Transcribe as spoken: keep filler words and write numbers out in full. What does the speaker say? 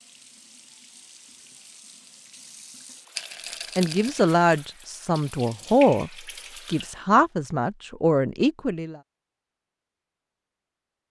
and gives a large sum to a whole, gives half as much or an equally large